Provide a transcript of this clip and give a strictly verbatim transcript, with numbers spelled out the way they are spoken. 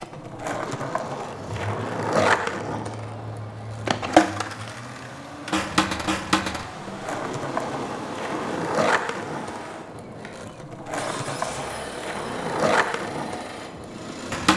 (no speech)